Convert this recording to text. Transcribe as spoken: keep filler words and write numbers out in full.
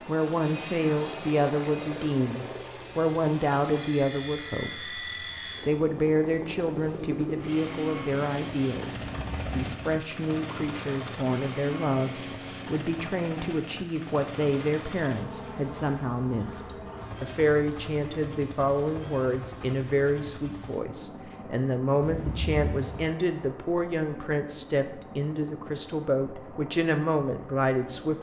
Where one failed, the other would redeem. Where one doubted, the other would hope. They would bear their children to be the vehicle of their ideals. These fresh new creatures, born of their love, would be trained to achieve what they, their parents, had somehow missed. The fairy chanted the following words in a very sweet voice, and the moment the chant was ended, the poor young prince stepped into the crystal boat, which in a moment glided swiftly